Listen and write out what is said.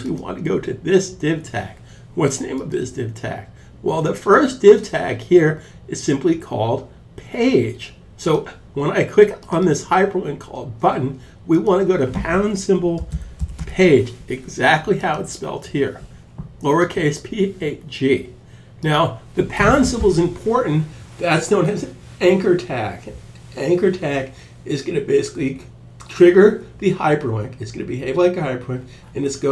we want to go to this div tag. What's the name of this div tag? Well, the first div tag here is simply called page. So when I click on this hyperlink called button, we want to go to #page, exactly how it's spelled here, lowercase p-a-g. Now, the pound symbol is important. That's known as an anchor tag. Anchor tag is going to basically trigger the hyperlink. It's going to behave like a hyperlink, and it's going